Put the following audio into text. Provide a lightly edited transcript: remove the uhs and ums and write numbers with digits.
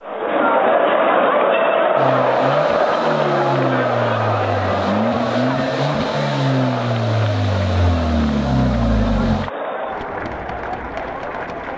(no speech)